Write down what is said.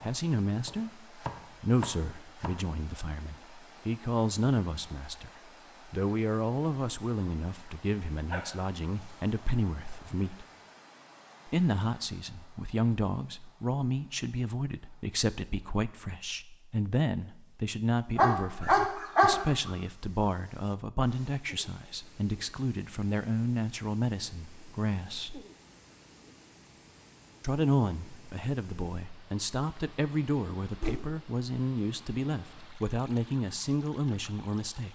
Has he no master?" "No, sir," rejoined the fireman. "He calls none of us master, though we are all of us willing enough to give him a night's lodging and a pennyworth of meat." In the hot season, with young dogs, raw meat should be avoided, except it be quite fresh, and then they should not be overfed, especially if debarred of abundant exercise, and excluded from their own natural medicine, grass. Trotted on ahead of the boy, and stopped at every door where the paper was in use to be left, without making a single omission or mistake.